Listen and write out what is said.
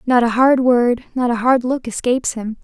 Not a hard word, not a hard look escapes him.